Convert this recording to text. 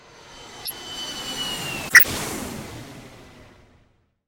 (no speech)